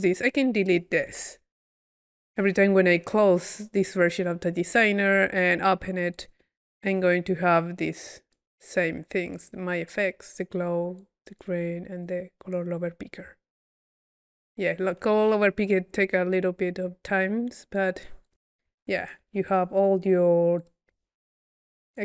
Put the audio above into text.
this. I can delete this. Every time when I close this version of the designer and open it, I'm going to have these same things, my effects, the glow, the grain, and the color lover picker. Yeah, color lover picker take a little bit of time, but yeah, you have all your